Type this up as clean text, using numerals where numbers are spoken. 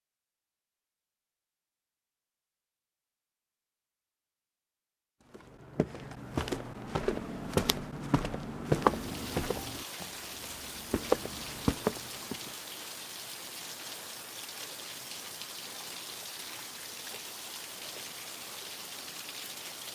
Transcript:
(no speech)